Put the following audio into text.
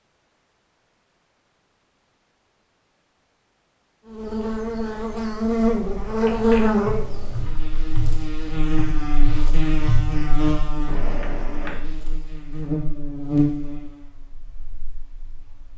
(no speech)